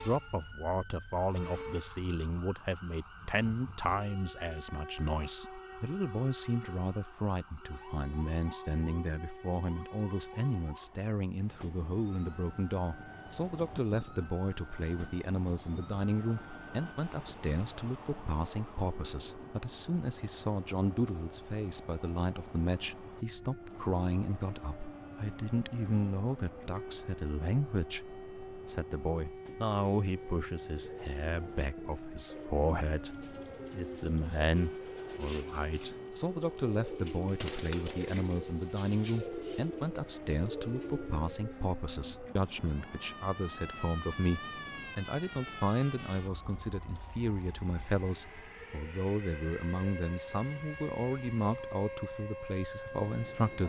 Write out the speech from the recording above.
drop of water falling off the ceiling would have made 10 times as much noise. The little boy seemed rather frightened to find a man standing there before him and all those animals staring in through the hole in the broken door. So the doctor left the boy to play with the animals in the dining room and went upstairs to look for passing porpoises. But as soon as he saw John Doolittle's face by the light of the match, he stopped crying and got up. "I didn't even know that ducks had a language," said the boy. Now he pushes his hair back off his forehead. "It's a man, all right." So the doctor left the boy to play with the animals in the dining room and went upstairs to look for passing porpoises, judgment which others had formed of me. And I did not find that I was considered inferior to my fellows, although there were among them some who were already marked out to fill the places of our instructors.